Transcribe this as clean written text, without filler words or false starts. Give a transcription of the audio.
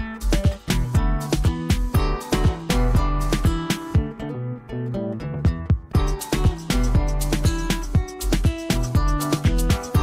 (no speech)